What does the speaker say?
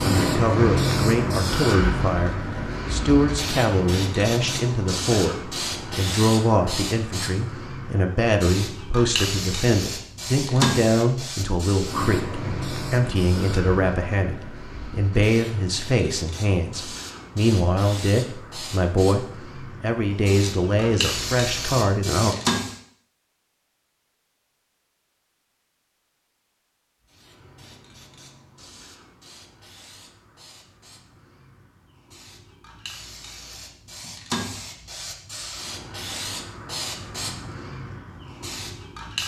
cover of great artillery fire, Stuart's cavalry dashed into the fort and drove off the infantry and a battery posted to defend it. Dink went down into a little creek, emptying into the Rappahannock, and bathed his face and hands. Meanwhile, Dick, my boy, every day's delay is a fresh card in our...